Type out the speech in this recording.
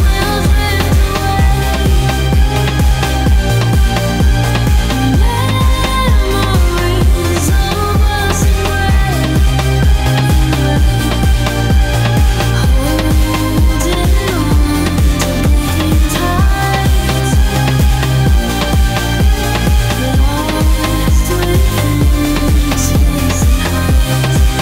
(no speech)